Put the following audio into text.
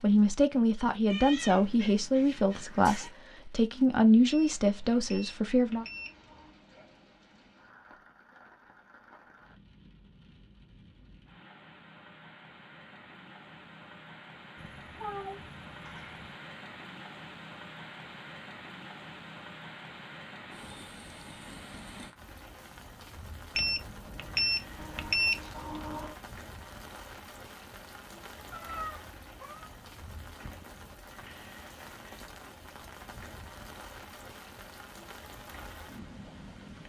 When he mistakenly thought he had done so, he hastily refilled his glass, taking unusually stiff doses for fear of not...